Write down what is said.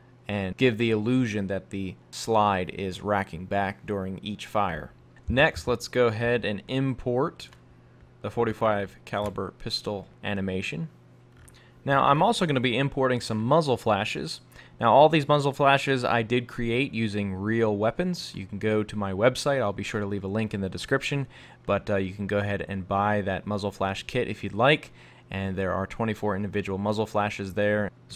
and give the illusion that the slide is racking back during each fire. Next, let's go ahead and import the .45 caliber pistol animation. Now, I'm also going to be importing some muzzle flashes. Now, all these muzzle flashes I did create using real weapons. You can go to my website. I'll be sure to leave a link in the description, but you can go ahead and buy that muzzle flash kit if you'd like, and there are 24 individual muzzle flashes there.